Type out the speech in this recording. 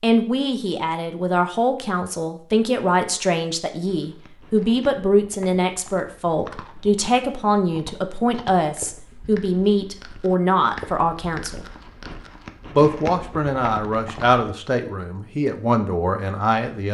And we, he added, with our whole council, think it right strange that ye, who be but brutes and inexpert folk, do take upon you to appoint us, who be meet or not for our council. Both Washburn and I rushed out of the stateroom, he at one door and I at the